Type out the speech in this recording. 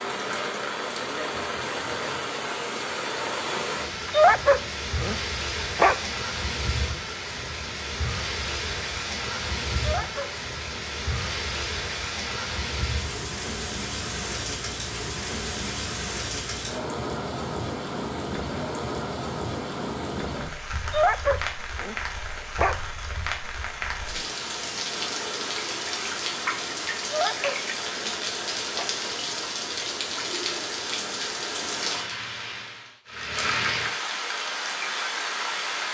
(no speech)